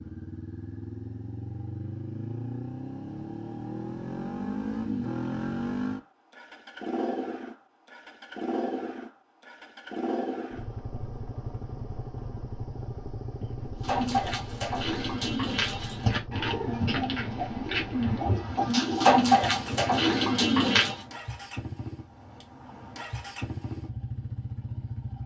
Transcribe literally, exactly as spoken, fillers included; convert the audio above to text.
(no speech)